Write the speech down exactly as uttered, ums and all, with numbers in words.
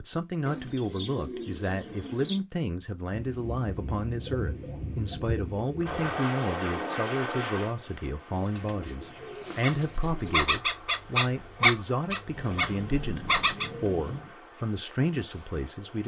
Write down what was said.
But something not to be overlooked is that if living things have landed alive upon this earth, in spite of all we think we know of the accelerative velocity of falling bodies, and have propagated, why, the exotic becomes the indigenous, or, from the strangest of places we'd